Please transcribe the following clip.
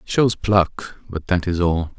Shows pluck, but that is all.